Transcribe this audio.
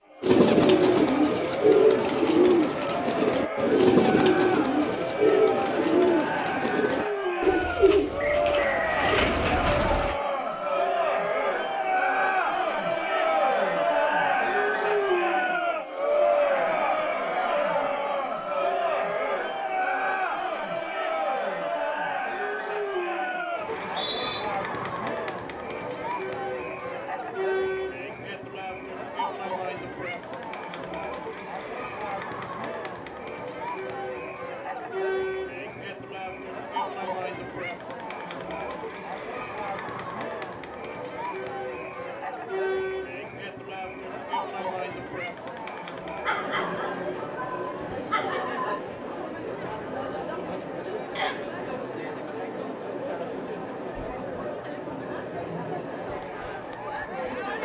(no speech)